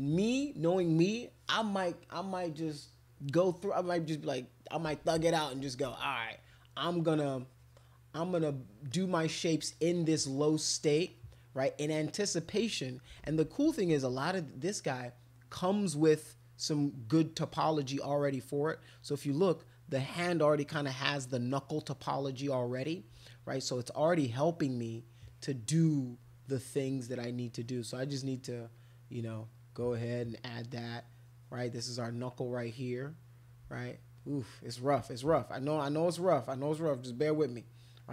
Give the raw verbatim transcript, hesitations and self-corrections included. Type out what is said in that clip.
Me, knowing me, I might, I might just go through. I might just be like, I might thug it out and just go, all right, I'm gonna, I'm gonna do my shapes in this low state, right, in anticipation. And the cool thing is, a lot of this guy comes with some good topology already for it. So if you look, the hand already kind of has the knuckle topology already, right? So it's already helping me to do the things that I need to do. So I just need to, you know, go ahead and add that, right? This is our knuckle right here, right? Oof, it's rough, it's rough. I know, I know it's rough. I know it's rough. Just bear with me.